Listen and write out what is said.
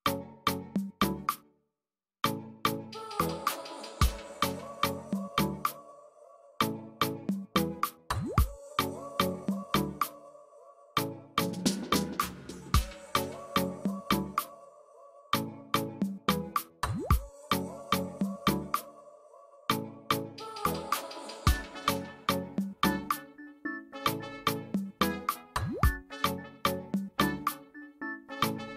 (no speech)